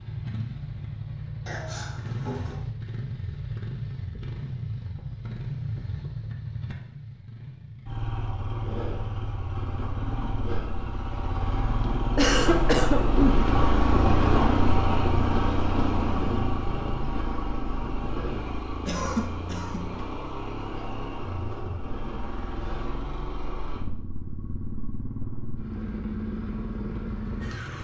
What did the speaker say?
(no speech)